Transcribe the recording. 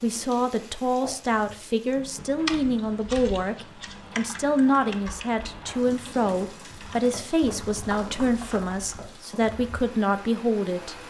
We saw the tall, stout figure still leaning on the bulwark and still nodding his head to and fro, but his face was now turned from us so that we could not behold it.